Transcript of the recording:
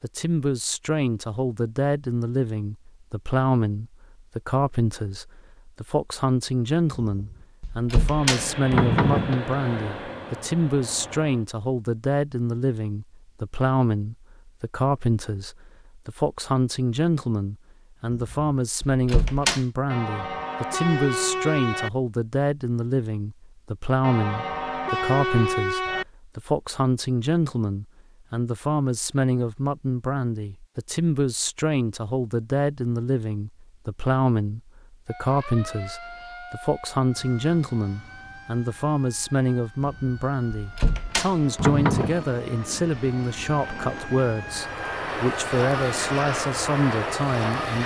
The timbers strain to hold the dead and the living, the ploughmen, the carpenters, the fox-hunting gentlemen, and the farmers smelling of mutton brandy. The timbers strain to hold the dead and the living, the ploughmen, the carpenters, the fox-hunting gentlemen, and the farmers smelling of mutton brandy. The timbers strain to hold the dead and the living, the ploughmen, the carpenters, the fox-hunting gentlemen, and the farmers smelling of mutton brandy. The timbers strain to hold the dead and the living, the ploughmen, the carpenters, the fox-hunting gentlemen, and the farmers smelling of mutton brandy. Tongues join together in syllabing the sharp-cut words, which forever slice asunder time and